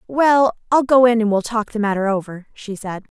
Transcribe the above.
"Well, I'll go in and we'll talk the matter over," she said.